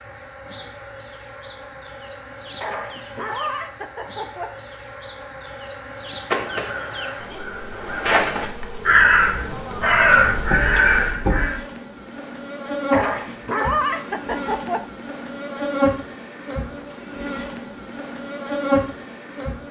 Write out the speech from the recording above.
(no speech)